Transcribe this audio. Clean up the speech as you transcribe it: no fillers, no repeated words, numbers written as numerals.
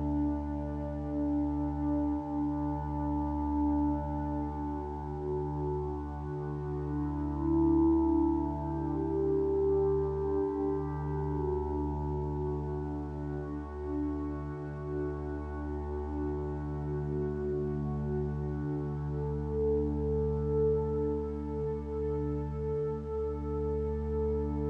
(no speech)